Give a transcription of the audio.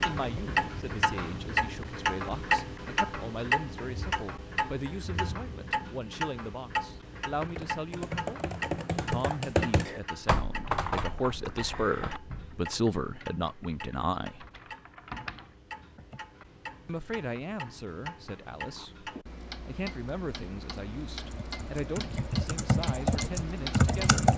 "In my youth," said the sage, as he shook his grey locks, "I kept all my limbs very supple by the use of this ointment, 1 shilling the box. Allow me to sell you a couple?" Tom had leaped at the sound, like a horse at the spur, but Silver had not winked an eye. "I'm afraid I am, sir," said Alice. "I can't remember things as I used, and I don't keep the same size for 10 minutes together.